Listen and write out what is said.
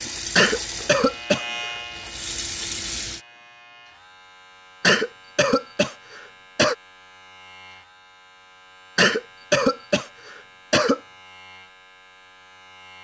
(no speech)